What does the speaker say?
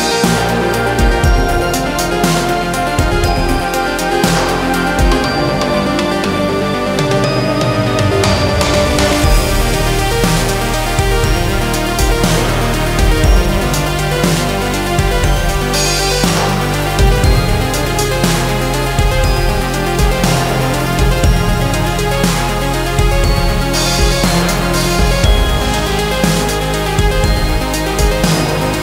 (no speech)